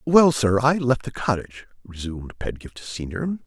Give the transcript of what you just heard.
"Well, sir, I left the cottage," resumed Pedgift Senior,